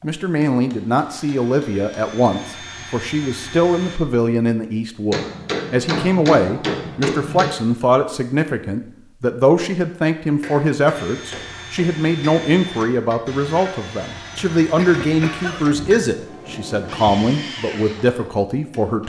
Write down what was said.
Mr. Manley did not see Olivia at once, for she was still in the pavilion in the East Wood. As he came away, Mr. Flexen thought it significant that though she had thanked him for his efforts, she had made no inquiry about the result of them. "Which of the under gamekeepers is it?" she said calmly, but with difficulty, for her